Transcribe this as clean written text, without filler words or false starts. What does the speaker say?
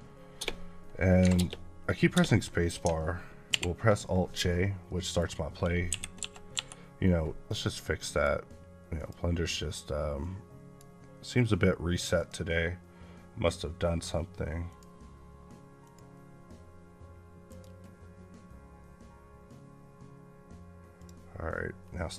And I keep pressing spacebar. We'll press Alt-J, which starts my play. You know, let's just fix that. You know, Blender's just seems a bit reset today. Must have done something. Alright, now